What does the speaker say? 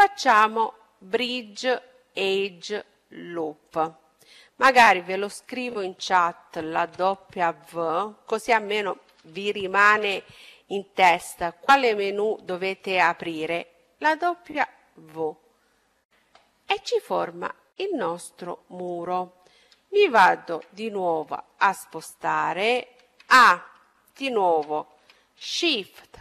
facciamo bridge age loop. Magari ve lo scrivo in chat la W, così almeno vi rimane in testa quale menu dovete aprire, la W, e ci forma il nostro muro. Mi vado di nuovo a spostare, di nuovo Shift